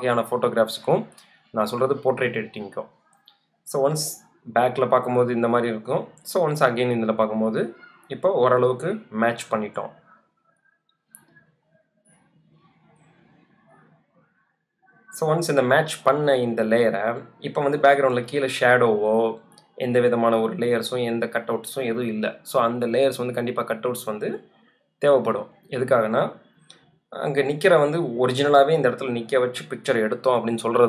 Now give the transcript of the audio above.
வகையான ஃபோட்டோகிராஃப்ஸுக்கும் நான் சொல்கிறது போர்ட்ரேட் எடிட்டிங்க்கும். ஸோ ஒன்ஸ் பேக்கில் பார்க்கும்போது இந்த மாதிரி இருக்கும். ஸோ ஒன்ஸ் அகெயின் இதில் பார்க்கும்போது இப்போ ஓரளவுக்கு மேட்ச் பண்ணிட்டோம். ஸோ ஒன்ஸ் இந்த மேட்ச் பண்ண இந்த லேயரை இப்போ வந்து பேக்ரவுண்டில் கீழே ஷேடோவோ எந்த விதமான ஒரு லேயர்ஸும் எந்த கட் அவுட்ஸும் எதுவும் இல்லை. ஸோ அந்த லேயர்ஸ் வந்து கண்டிப்பாக கட் அவுட்ஸ் வந்து தேவைப்படும். எதுக்காகனா அங்கே நிற்கிற வந்து ஒரிஜினலாகவே இந்த இடத்துல நிற்க வச்சு பிக்சர் எடுத்தோம் அப்படின்னு சொல்கிறது